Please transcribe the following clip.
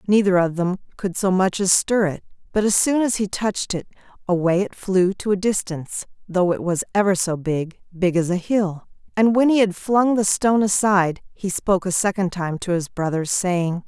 Neither of them could so much as stir it, but as soon as he touched it, away it flew to a distance, though it was ever so big as a hill. And when he had flung the stone aside, he spoke a second time to his brothers, saying,